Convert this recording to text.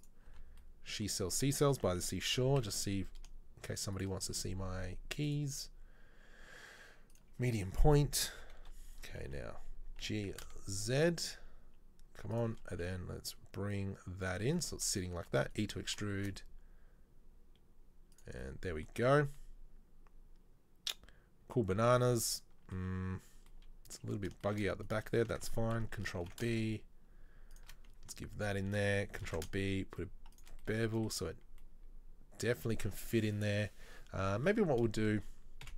She sells seashells by the seashore. Just see in case somebody wants to see my keys. Medium point. Okay, now GZ. Come on, and then let's bring that in. So it's sitting like that. E to extrude. And there we go. Cool bananas. It's a little bit buggy out the back there. That's fine. Control B. Let's give that in there. Control B. Put a bevel so it definitely can fit in there. Maybe what we'll do